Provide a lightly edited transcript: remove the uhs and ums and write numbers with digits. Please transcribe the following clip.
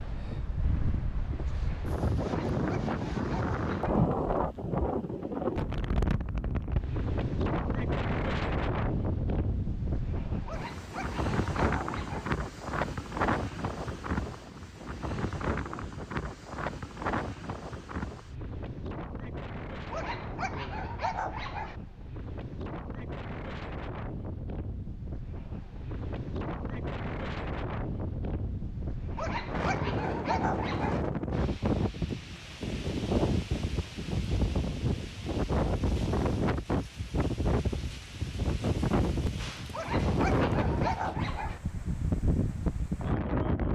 (no speech)